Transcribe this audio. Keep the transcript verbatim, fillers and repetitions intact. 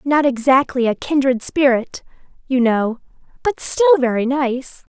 Not exactly a kindred spirit, you know, but still very nice.